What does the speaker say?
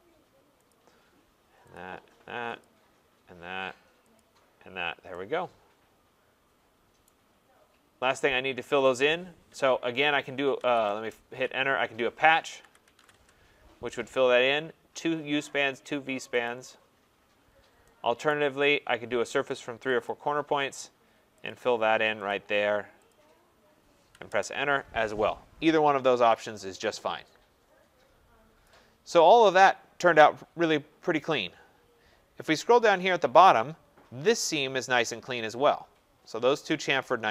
And that, and that, and that. There we go. Last thing, I need to fill those in. So again, I can do, let me hit enter, I can do a patch, which would fill that in. 2 U-spans, 2 V-spans. Alternatively, I could do a surface from 3 or 4 corner points and fill that in right there and press enter as well. Either one of those options is just fine. So all of that turned out really pretty clean. If we scroll down here at the bottom, this seam is nice and clean as well. So those 2 chamfered